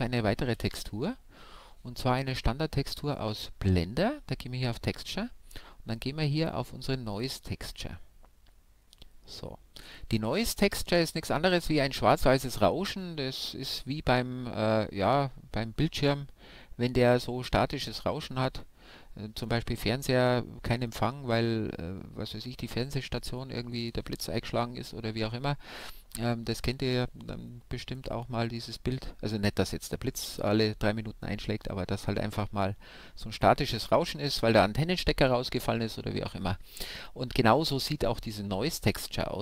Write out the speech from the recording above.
eine weitere Textur. Und zwar eine Standardtextur aus Blender. Da gehen wir hier auf Texture und dann gehen wir hier auf unsere Noise Texture. So. Die Noise Texture ist nichts anderes wie ein schwarz-weißes Rauschen. Das ist wie beim Bildschirm, wenn der so statisches Rauschen hat. Zum Beispiel Fernseher, kein Empfang, weil, was weiß ich, die Fernsehstation irgendwie der Blitz eingeschlagen ist oder wie auch immer. Das kennt ihr ja bestimmt auch mal, dieses Bild. Also nicht, dass jetzt der Blitz alle 3 Minuten einschlägt, aber dass halt einfach mal so ein statisches Rauschen ist, weil der Antennenstecker rausgefallen ist oder wie auch immer. Und genauso sieht auch diese Noise Texture aus.